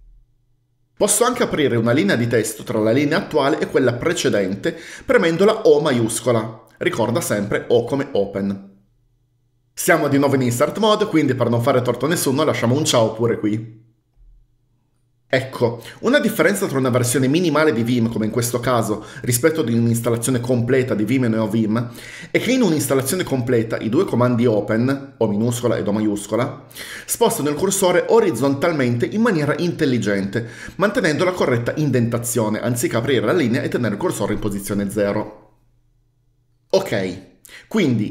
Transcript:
Posso anche aprire una linea di testo tra la linea attuale e quella precedente premendo la O maiuscola. Ricorda sempre O come Open. Siamo di nuovo in Insert Mode, quindi per non fare torto a nessuno lasciamo un ciao pure qui. Ecco, una differenza tra una versione minimale di Vim, come in questo caso, rispetto ad un'installazione completa di Vim e NeoVim, è che in un'installazione completa i due comandi Open, O minuscola ed O maiuscola, spostano il cursore orizzontalmente in maniera intelligente, mantenendo la corretta indentazione, anziché aprire la linea e tenere il cursore in posizione 0. Ok, quindi